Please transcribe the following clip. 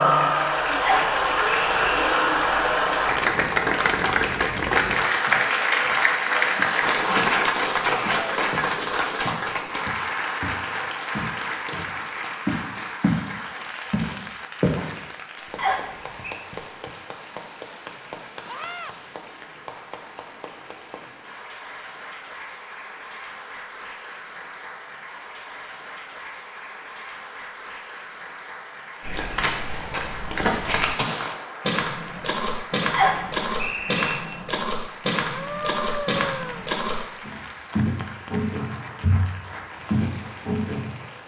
(no speech)